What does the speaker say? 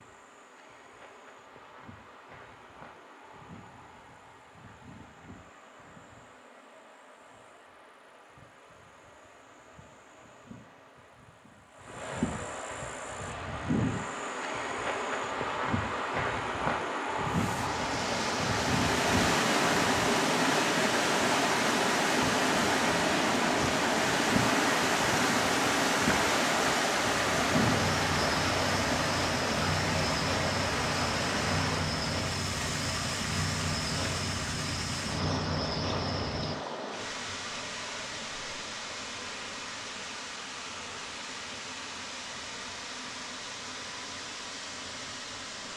(no speech)